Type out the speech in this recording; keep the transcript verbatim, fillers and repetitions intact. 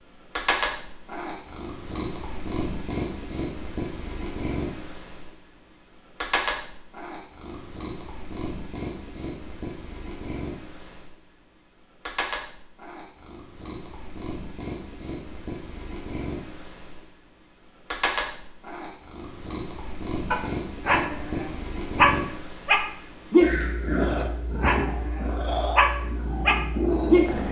Yeah.